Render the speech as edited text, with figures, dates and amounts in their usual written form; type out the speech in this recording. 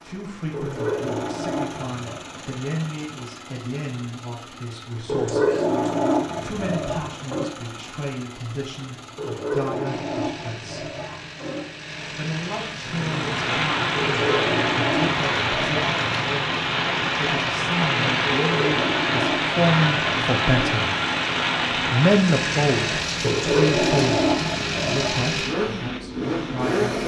Feel free to go to the second one. The enemy is at the end of his resources. Too many partners betray condition of dire distress. When a large scale is it is a sign that the enemy is forming for battle. Men of old were three forms.